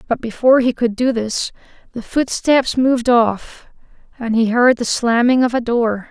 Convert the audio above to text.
But before he could do this, the footsteps moved off, and he heard the slamming of a door.